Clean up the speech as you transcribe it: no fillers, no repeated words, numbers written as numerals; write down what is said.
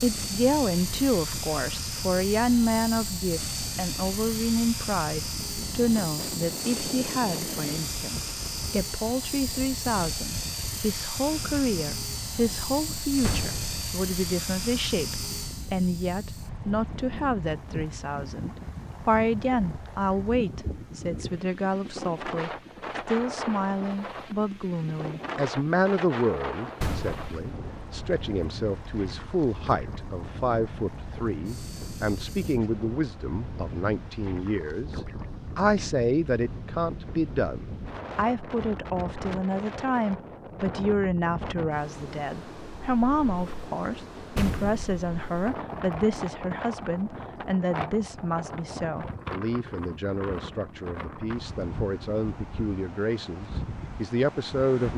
It's Galen too, of course, for a young man of gifts and overweening pride to know that if he had, for instance, a paltry 3,000, his whole career, his whole future would be differently shaped, and yet not to have that 3,000. "Pardon, I'll wait," said Svidrigaïlov softly, still smiling, but gloomily. "As man of the world," said Blake, stretching himself to his full height of 5'3", and speaking with the wisdom of 19 years, "I say that it can't be done." "I've put it off till another time, but you're enough to rouse the dead. Her mamma, of course, impresses on her that this is her husband, and that this must be so." Belief in the general structure of the piece than for its own peculiar graces is the episode of